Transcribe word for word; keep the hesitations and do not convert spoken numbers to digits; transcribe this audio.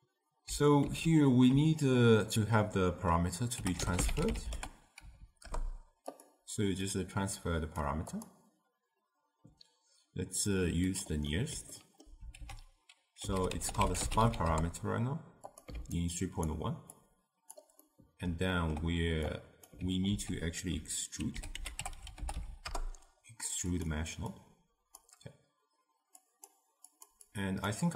So here we need uh, to have the parameter to be transferred. So you just uh, transfer the parameter. Let's uh, use the nearest. So it's called a span parameter right now in three point one. And then we uh, we need to actually extrude extrude the mesh node. Okay. And I think